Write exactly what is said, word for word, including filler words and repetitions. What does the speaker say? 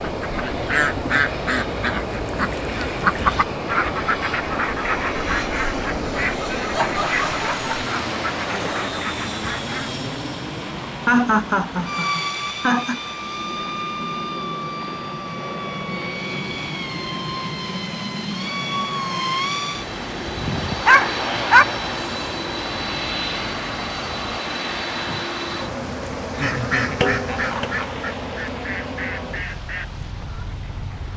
(no speech)